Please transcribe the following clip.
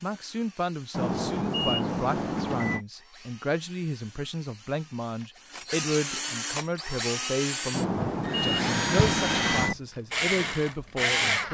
Max soon found himself soothed by his black surroundings, and gradually his impressions of Blancmange, Edward, and Comrade Prebble faded from his mind. Just as no such crisis had ever occurred before in the